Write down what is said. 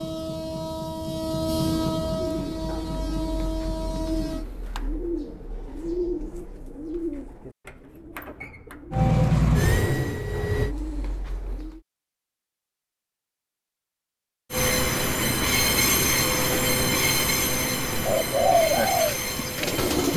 (no speech)